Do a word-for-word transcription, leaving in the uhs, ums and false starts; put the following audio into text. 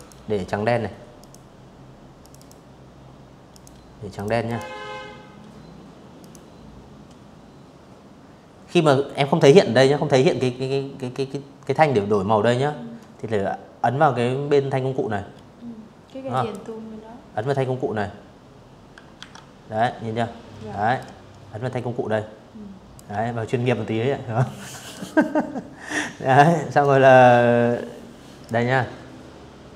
để trắng đen này, để trắng đen nhá. Khi mà em không thấy hiện đây nhá, không thấy hiện cái cái cái cái cái cái, cái thanh để đổi màu đây nhá, thì để ấn vào cái bên thanh công cụ này. Ừ, cái cái điền tung bên đó. Ấn vào thanh công cụ này. Đấy, nhìn chưa? Dạ. Đấy, ấn vào thanh công cụ đây. Ừ. Đấy, vào chuyên nghiệp một tí đấy, hiểu không? Đấy, xong rồi là đây nha.